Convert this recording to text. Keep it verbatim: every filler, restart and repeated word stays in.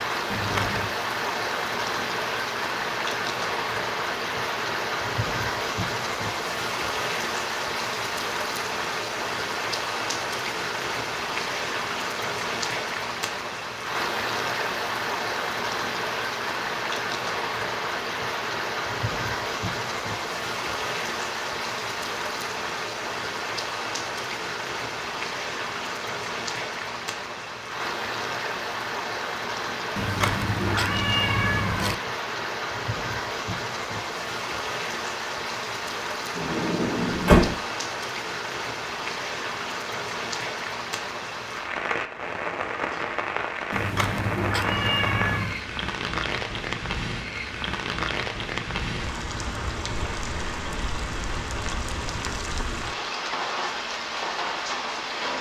(no speech)